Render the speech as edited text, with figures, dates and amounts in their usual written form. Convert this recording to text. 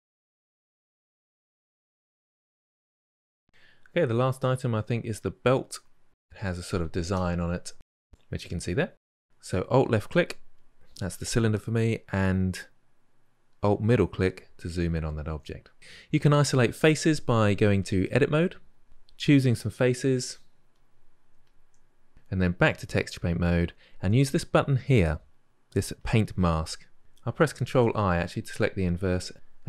Okay, the last item I think is the belt. It has a sort of design on it, which you can see there. So Alt left click, that's the cylinder for me, and Alt middle click to zoom in on that object. You can isolate faces by going to edit mode, choosing some faces, and then back to texture paint mode, and use this button here, this paint mask. I'll press Ctrl I actually to select the inverse,